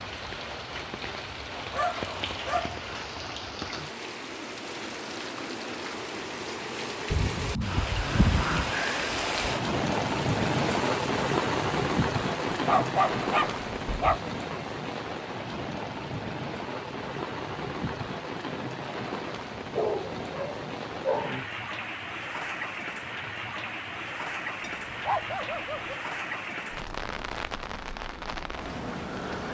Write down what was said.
(no speech)